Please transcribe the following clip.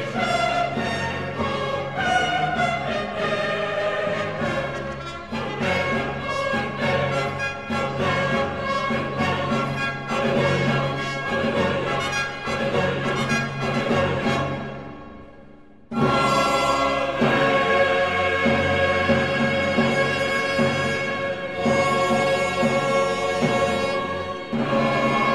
(no speech)